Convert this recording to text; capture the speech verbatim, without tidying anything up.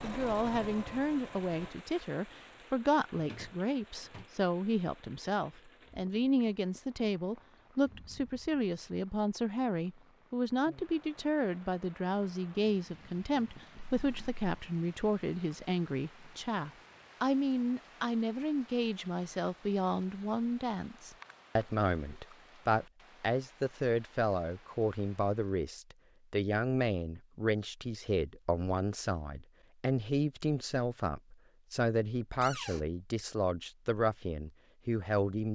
The girl, having turned away to titter, forgot Lake's grapes, so he helped himself, and leaning against the table, looked superciliously upon Sir Harry, who was not to be deterred by the drowsy gaze of contempt with which the captain retorted his angry chaff. "I mean, I never engage myself beyond one dance." That moment, but as the third fellow caught him by the wrist, the young man wrenched his head on one side and heaved himself up, so that he partially dislodged the ruffian who held him